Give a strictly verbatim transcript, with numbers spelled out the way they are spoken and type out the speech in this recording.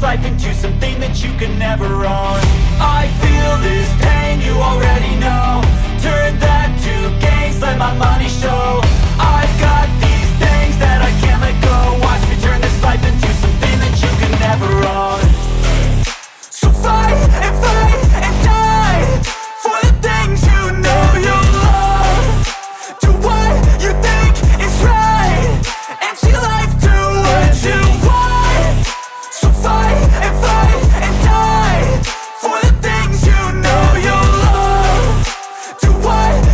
life into something that you can never own. I feel this pain, you already know. Turn that to gains, let my money show. I've got these things that I can't let go. Watch me turn this life into something that you can never own. So fight and fight and die for the things you know you love. Do what you think is right and see life do what you want. So fight and fight and die for the things you know you love. Do what